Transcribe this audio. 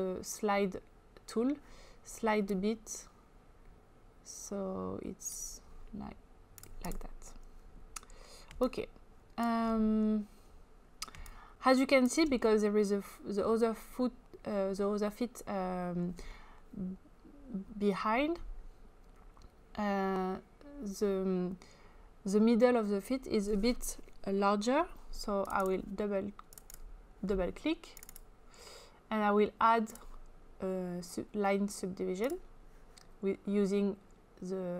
slide tool, slide a bit, so it's like that. Okay. As you can see, because there is the other feet behind, the middle of the feet is a bit larger, so I will double click and I will add line subdivision using the